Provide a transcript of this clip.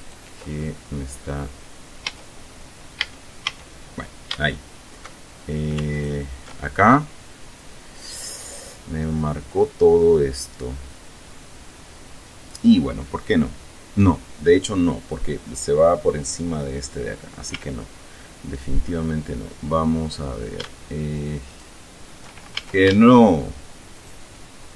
que me está... Bueno, ahí. Acá me marcó todo esto. Y bueno, ¿por qué no? No, de hecho no, porque se va por encima de este de acá, así que no, definitivamente no. Vamos a ver, que no.